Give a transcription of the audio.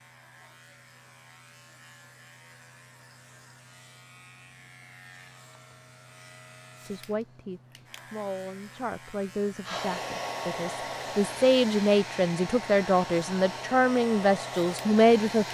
His white teeth, small and sharp like those of Zacchaeus, the sage matrons who took their daughters, and the charming vestals who made with her